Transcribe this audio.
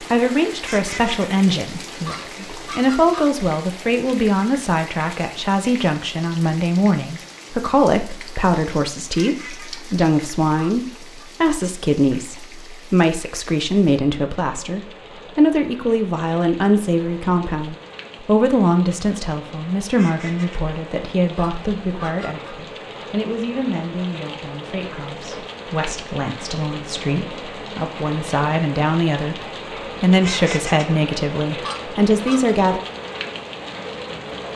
I've arranged for a special engine, and if all goes well, the freight will be on the sidetrack at Chazy Junction on Monday morning. For colic, powdered horse's teeth, dung of swine, ass's kidneys, mice excretion made into a plaster, and other equally vile and unsavory compound. Over the long-distance telephone, Mr. Marvin reported that he had bought the required outfit, and it was even then being yoked on the freight cars. West glanced along the street, up one side and down the other, and then shook his head negatively. And as these are gathered...